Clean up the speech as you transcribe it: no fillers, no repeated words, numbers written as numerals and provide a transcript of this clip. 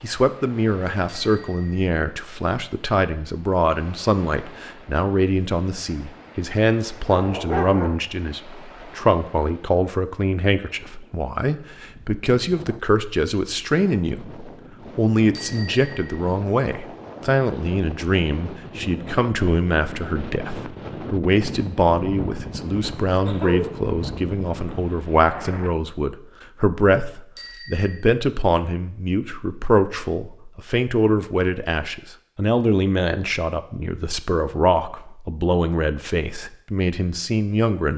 He swept the mirror a half-circle in the air to flash the tidings abroad in sunlight, now radiant on the sea. His hands plunged and rummaged in his trunk while he called for a clean handkerchief. Why? Because you have the cursed Jesuit strain in you. Only it's injected the wrong way. Silently, in a dream, she had come to him after her death. Her wasted body, with its loose brown grave clothes, giving off an odor of wax and rosewood. Her breath, that had bent upon him, mute, reproachful, a faint odor of wetted ashes. An elderly man shot up near the spur of rock, a blowing red face. It made him seem younger and